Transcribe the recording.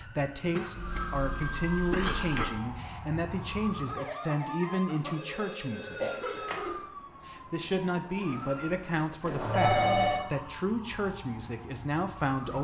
that tastes are continually changing and that the changes extend even into church music. This should not be, but it accounts for the fact that true church music is now found only